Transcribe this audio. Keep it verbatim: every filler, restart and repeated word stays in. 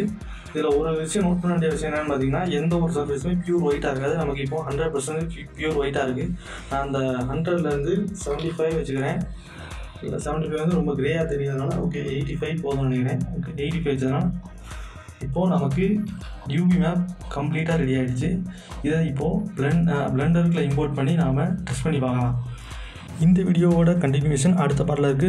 இதில் ஒரு விஷயம் நோட் பண்ண வேண்டிய விஷயம் என்னென்னு பார்த்தீங்கன்னா, எந்த ஒரு சர்ஃபேஸுமே பியூர் ஒயிட்டாக இருக்காது. நமக்கு இப்போ ஹண்ட்ரட் பர்சன்டேஜ் பியூர் ஒயிட்டாக இருக்குது. நான் அந்த ஹண்ட்ரட்லேருந்து செவன்ட்டி ஃபைவ் வச்சுக்கிறேன். இல்லை செவன்ட்டி ஃபைவ் வந்து ரொம்ப கிரேயாக தெரியாதனால ஓகே எயிட்டி ஃபைவ் போதும்னு நினைக்கிறேன். ஓகே எயிட்டி ஃபைவ் வச்சதுனா இப்போது நமக்கு யூவி மேப் கம்ப்ளீட்டாக ரெடி ஆகிடுச்சு. இதை இப்போது பிளெண்ட் பிளெண்டருக்குள்ள இம்போர்ட் பண்ணி நாம் டெஸ்ட் பண்ணி பார்க்கலாம். இந்த வீடியோவோட கண்டினியூஷன் அடுத்த பார்ட்டில் இருக்குது.